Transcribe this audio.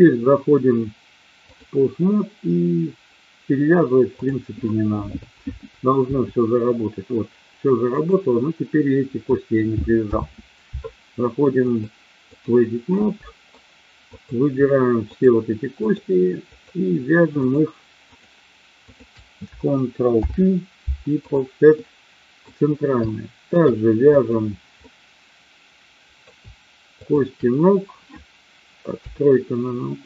Теперь заходим в PostMod и перевязывать в принципе не надо. Должно все заработать. Вот, все заработало, но теперь эти кости я не привязал. Заходим в Edit Mode, выбираем все вот эти кости и вяжем их Ctrl-P и Offset центральные. Также вяжем кости ног. Так, тройка на